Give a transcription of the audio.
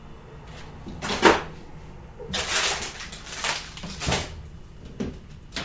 (no speech)